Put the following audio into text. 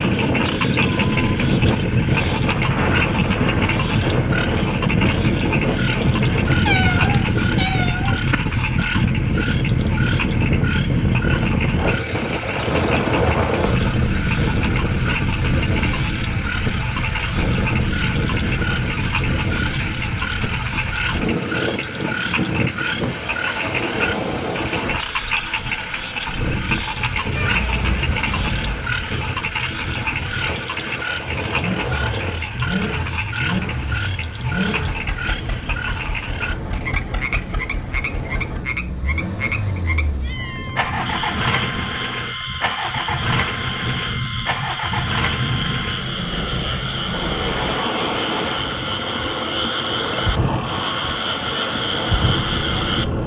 (no speech)